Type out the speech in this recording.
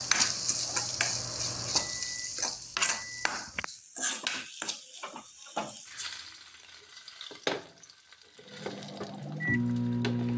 (no speech)